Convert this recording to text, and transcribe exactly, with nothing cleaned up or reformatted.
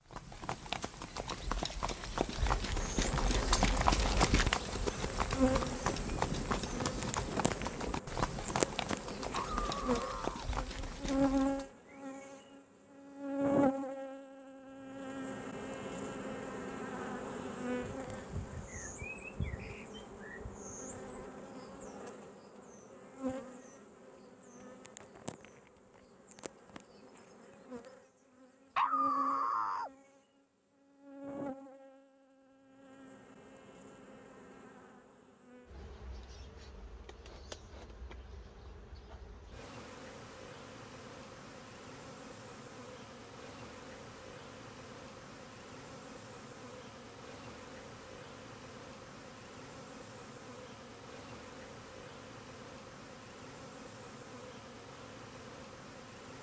(no speech)